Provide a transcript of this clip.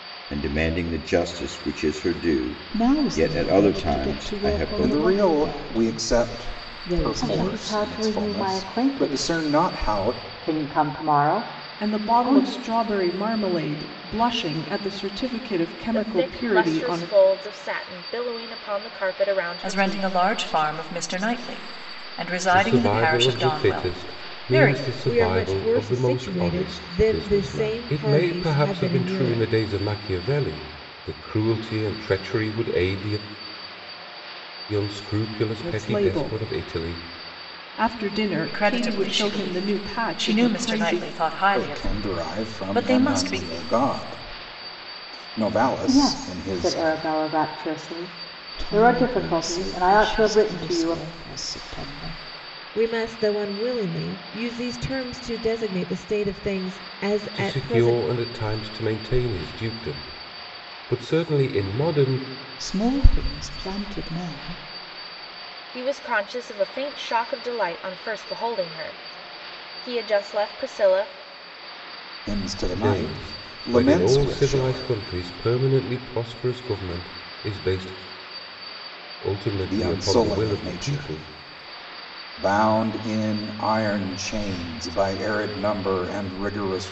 and demanding the justice which is her due. Yet at other times I have both. In the real we accept perforce how to renew my acquaintance, but discern not how. Can you come tomorrow? And the bottle of strawberry marmalade, blushing at the certificate of chemical purity on the folds of satin billowing upon the carpet around her. As renting a large farm of Mr. Knightley, and residing in the parish of Donwell. Very good. We are much worse situated than the same parties. It may perhaps have been true in the days of Machiavelli that cruelty and treachery would aid the unscrupulous petty despot of Italy. After dinner, Katie would show him the new patch. She knew Mr. Knightley thought highly of him, but they must be God. Novalis, in his... said Arabella rapturously. There are difficulties, and I ought to have written to you. We must, though unwillingly, use these terms to designate the state of things as at present. To secure and at times to maintain his dukedom. But certainly in modern... Small things planted now. He was conscious of a faint shock of delight on first beholding her. He had just left Priscilla. Ends to the night. When in all civilized countries, permanently prosperous government is based ultimately upon the will of the people. Bound in iron chains by arid number and rigorous